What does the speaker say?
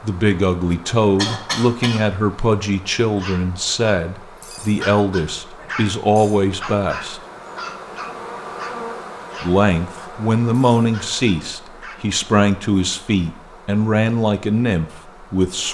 The big ugly toad, looking at her pudgy children, said, "The eldest is always best." Length, when the moaning ceased, he sprang to his feet and ran like a nymph with